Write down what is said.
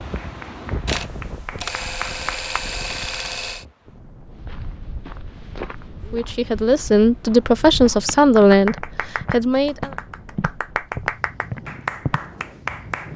which he had listened to the professions of Sunderland, had made